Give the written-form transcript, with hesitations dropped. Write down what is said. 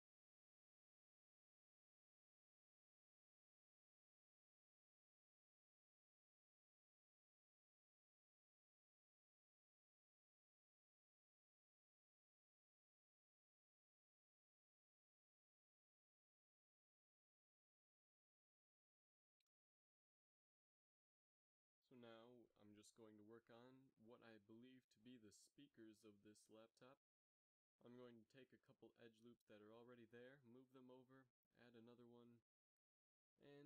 So now I'm just going to work on what I believe to be the speakers of this laptop. I'm going to take a couple edge loops that are already there, move them over, add another one, and